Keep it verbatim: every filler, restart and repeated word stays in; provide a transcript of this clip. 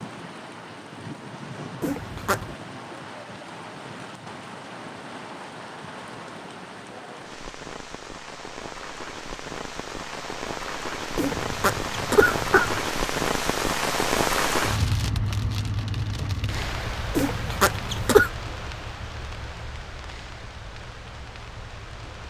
(no speech)